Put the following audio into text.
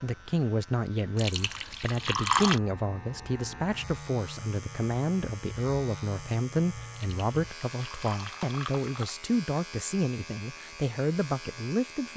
The king was not yet ready, but at the beginning of August he despatched a force under the command of the Earl of Northampton and Robert of Artois. And though it was too dark to see anything, they heard the bucket lifted